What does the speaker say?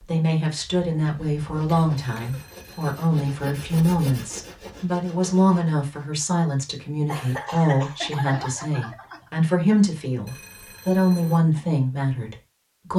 They may have stood in that way for a long time, or only for a few moments, but it was long enough for her silence to communicate all she had to say, and for him to feel that only one thing mattered.